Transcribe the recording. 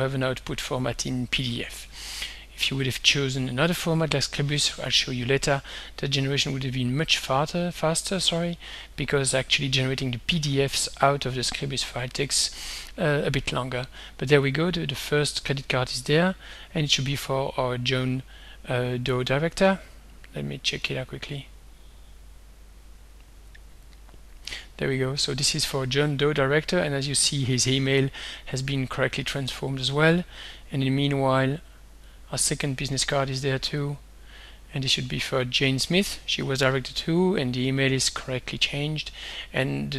have an output format in PDF. If you would have chosen another format like Screbus, I'll show you later, the generation would have been much faster, because actually generating the PDFs out of the Screbus file takes a bit longer. But there we go, the first credit card is there, and it should be for our John Doe director. Let me check it out quickly. There we go, so this is for John Doe director, and as you see his email has been correctly transformed as well. And in the meanwhile, our second business card is there too, and this should be for Jane Smith. She was director too, and the email is correctly changed, and